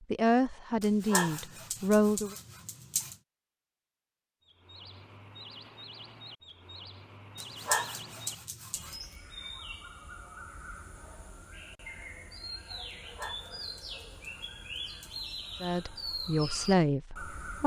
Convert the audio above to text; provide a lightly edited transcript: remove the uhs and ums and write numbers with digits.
The earth had indeed rolled away. Said, "Your slave."